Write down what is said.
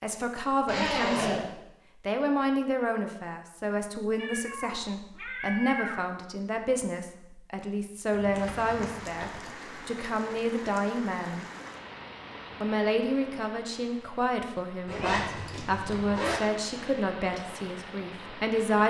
As for Carver and Cantor, they were minding their own affairs so as to win the succession, and never found it in their business, at least so long as I was there, to come near the dying man. When my lady recovered, she inquired for him, but afterwards said she could not bear to see his grief, and desired